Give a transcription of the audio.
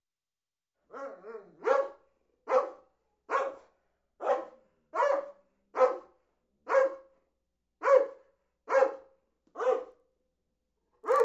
(no speech)